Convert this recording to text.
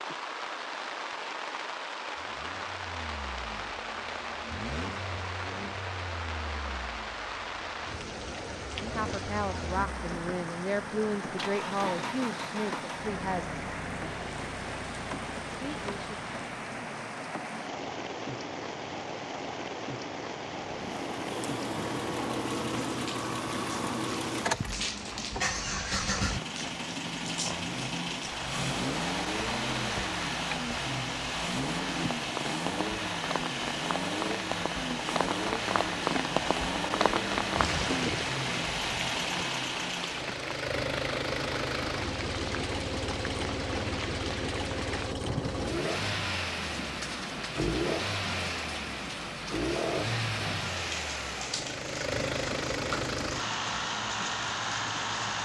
Copper cows rocked in the wind, and there flew into the great hall a huge snake with 3 heads.